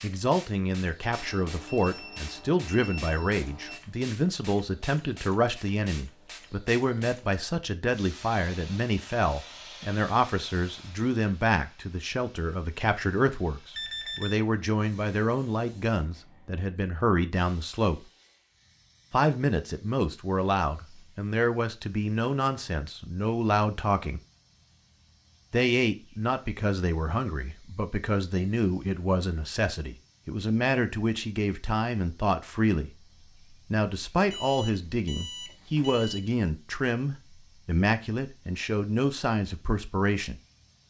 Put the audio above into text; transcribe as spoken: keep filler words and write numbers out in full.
Exulting in their capture of the fort, and still driven by rage, the Invincibles attempted to rush the enemy, but they were met by such a deadly fire that many fell, and their officers drew them back to the shelter of the captured earthworks, where they were joined by their own light guns that had been hurried down the slope. Five minutes at most were allowed, and there was to be no nonsense, no loud talking. They ate not because they were hungry, but because they knew it was a necessity. It was a matter to which he gave time and thought freely. Now, despite all his digging, he was again trim, immaculate, and showed no signs of perspiration.